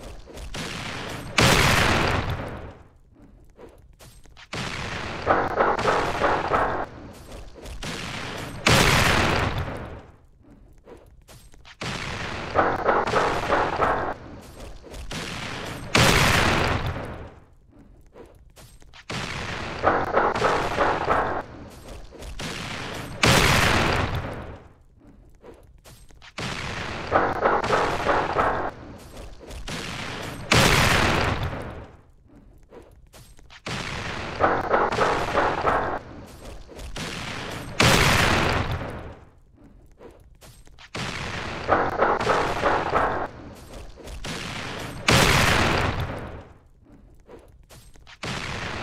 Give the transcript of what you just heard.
(no speech)